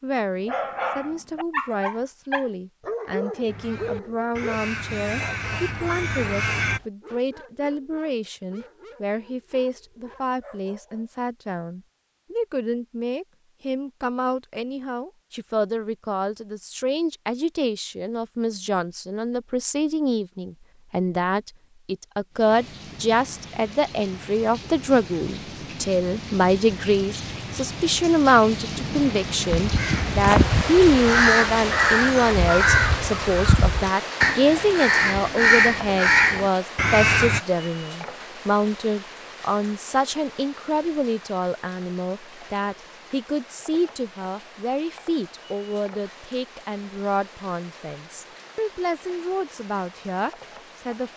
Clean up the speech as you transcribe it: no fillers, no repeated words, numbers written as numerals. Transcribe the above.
Very, said Mr. Hoopdriver slowly, and taking a brown armchair, he planted it with great deliberation where he faced the fireplace and sat down. "They couldn't make him come out anyhow." She further recalled the strange agitation of Miss Johnson on the preceding evening, and that it occurred just at the entry of the dragoon, till by degrees suspicion amounted to conviction that he knew more than anyone else supposed of that gazing at her over the hedge was Festus Derriman, mounted on such an incredibly tall animal that he could see to her very feet over the thick and broad thorn fence. "Very pleasant roads about here," said the